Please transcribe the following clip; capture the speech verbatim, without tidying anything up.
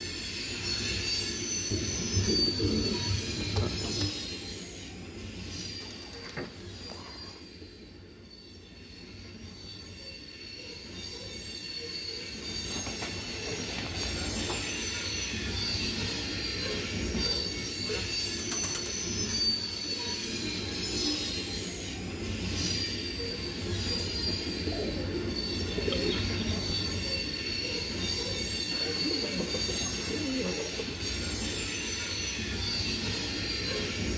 (no speech)